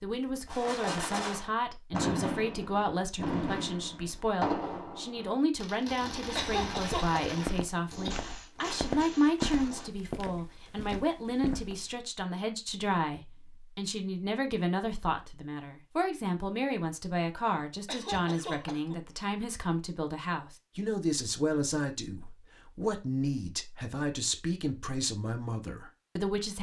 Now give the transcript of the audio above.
The wind was cold or the sun was hot, and she was afraid to go out lest her complexion should be spoiled. She need only to run down to the spring close by and say softly, "I should like my churns to be full, and my wet linen to be stretched on the hedge to dry." And she need never give another thought to the matter. For example, Mary wants to buy a car, just as John is reckoning that the time has come to build a house. You know this as well as I do. What need have I to speak in praise of my mother? For the witch's